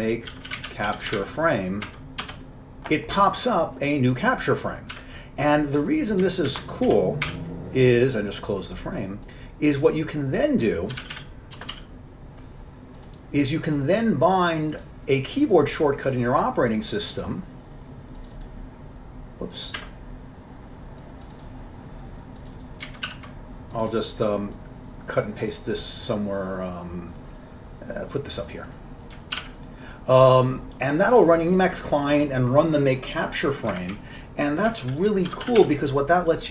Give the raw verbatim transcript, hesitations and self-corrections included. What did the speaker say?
make capture frame, it pops up a new capture frame. And the reason this is cool is, I just close the frame, is what you can then do is you can then bind a keyboard shortcut in your operating system. Whoops. I'll just um, cut and paste this somewhere, um, uh, put this up here. Um, and that'll run Emacs client and run the make capture frame. And that's really cool because what that lets you